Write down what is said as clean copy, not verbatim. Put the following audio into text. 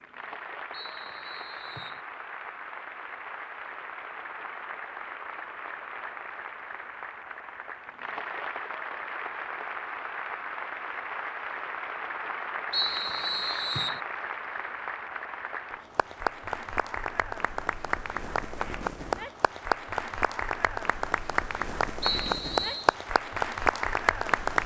(no speech)